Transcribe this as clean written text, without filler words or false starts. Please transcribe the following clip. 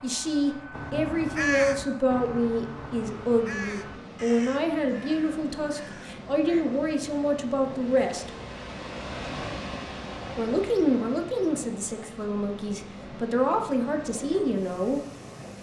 You see, everything else about me is ugly. But when I had a beautiful tusk, I didn't worry so much about the rest. We're looking, said the 6 little monkeys, but they're awfully hard to see, you know.